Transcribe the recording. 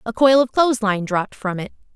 A coil of clothesline dropped from it.